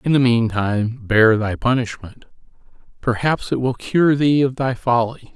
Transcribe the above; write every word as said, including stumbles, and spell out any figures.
In the meantime, bear thy punishment. Perhaps it will cure thee of thy folly.